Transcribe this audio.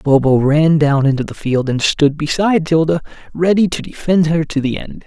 Bobo ran down into the field and stood beside Tilda, ready to defend her to the end.